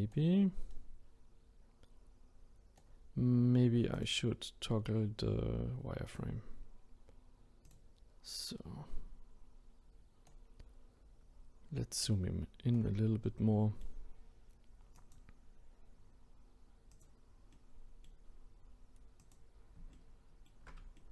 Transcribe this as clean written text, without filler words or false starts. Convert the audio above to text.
Maybe I should toggle the wireframe. So let's zoom in a little bit more.